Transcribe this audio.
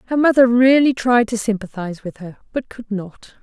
Her mother really tried to sympathise with her, but could not.